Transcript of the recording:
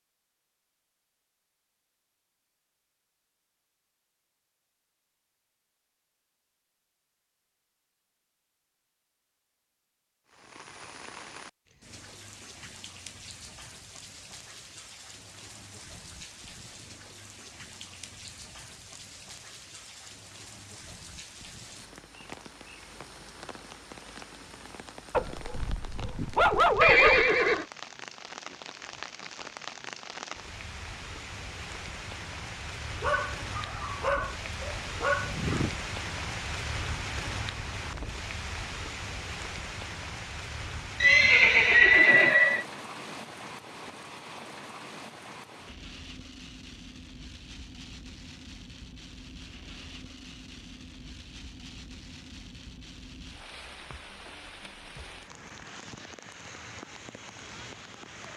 (no speech)